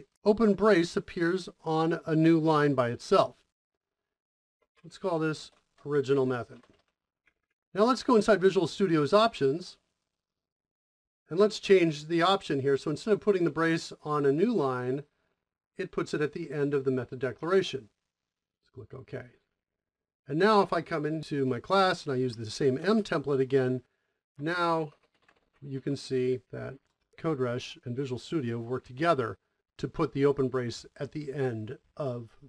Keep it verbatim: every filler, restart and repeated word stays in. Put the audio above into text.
open brace appears on a new line by itself. Let's call this original method. Now let's go inside Visual Studio's options, and let's change the option here. So instead of putting the brace on a new line, it puts it at the end of the method declaration. Let's click OK. And now if I come into my class and I use the same M template again, now you can see that CodeRush and Visual Studio work together to put the open brace at the end of